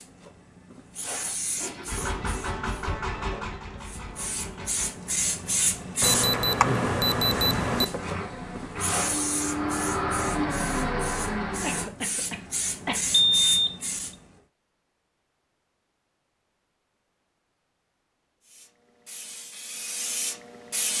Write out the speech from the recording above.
(no speech)